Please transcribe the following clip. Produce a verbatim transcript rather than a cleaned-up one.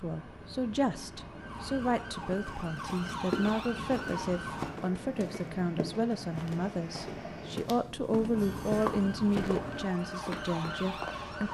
so just, so right to both parties, that Margot felt as if, on Frederick's account as well as on her mother's, she ought to overlook all intermediate chances of danger